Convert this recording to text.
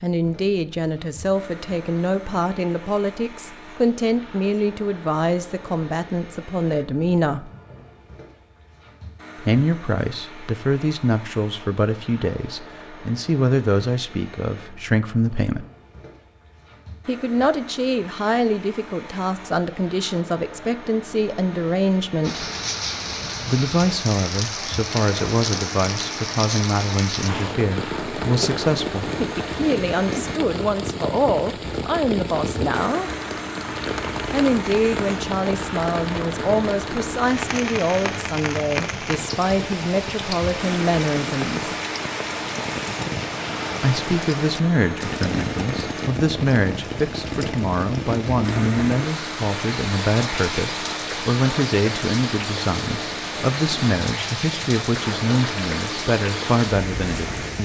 and indeed Janet herself had taken no part in the politics, content merely to advise the combatants upon their demeanour. Name your price, defer these nuptials for but a few days, and see whether those I speak of shrink from the payment. He could not achieve highly difficult tasks under conditions of expectancy and derangement. The device, however, so far as it was a device for causing Madeleine to interfere, was successful. It be clearly understood once for all, I am the boss now. And indeed, when Charlie smiled, he was almost precisely the old Sunday, despite his metropolitan mannerisms. I speak of this marriage, returned Nicholas, of this marriage fixed for tomorrow by one who never faltered in a bad purpose, or lent his aid to any good design, of this marriage, the history of which is known to me better, far better than it is.